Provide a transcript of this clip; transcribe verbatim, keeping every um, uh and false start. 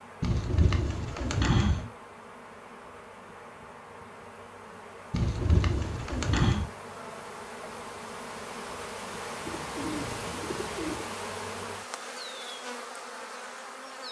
(no speech)